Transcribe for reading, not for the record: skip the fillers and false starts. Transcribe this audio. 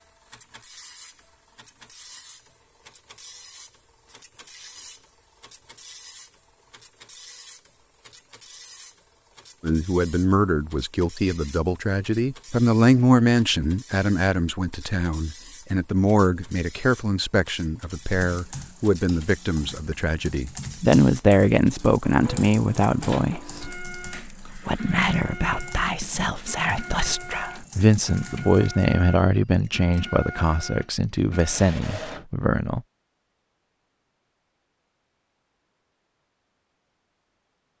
Who had been murdered was guilty of the double tragedy. From the Langmore mansion, Adam Adams went to town and at the morgue made a careful inspection of the pair who had been the victims of the tragedy. Then was there again spoken unto me without voice, "What matter about thyself, Zarathustra?" Vincent, the boy's name, had already been changed by the Cossacks into Veseni, Vernal.